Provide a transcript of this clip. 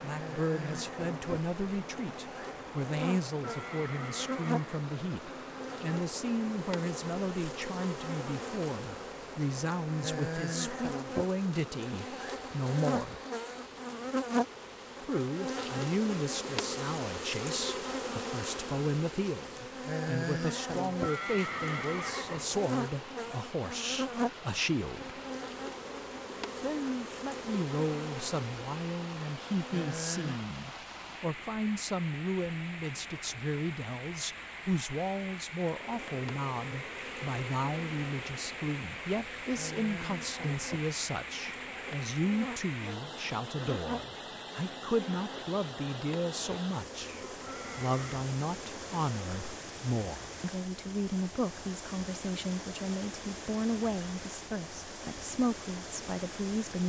Blackbird has fled to another retreat, where the hazels afford him a screen from the heat, and the scene where his melody charmed me before resounds with his sweet-flowing ditty, no more. True, a new mistress now I chase, the first foe in the field, and with a stronger faith than grace, a sword, a horse, a shield. Then let me roll some wild and heathy scene, or find some ruin midst its dreary dells, whose walls more awful nod by thy religious gloom. Yet this inconstancy is such, as you too shalt adore. I could not love thee, dear, so much, loved I not honor more. I'm going to read in a book these conversations which are made to be borne away and dispersed, like smoke wreaths by the breeze beneath